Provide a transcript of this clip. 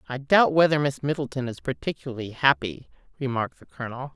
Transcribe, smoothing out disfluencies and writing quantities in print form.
"I doubt whether Miss Middleton is particularly happy," remarked the Colonel.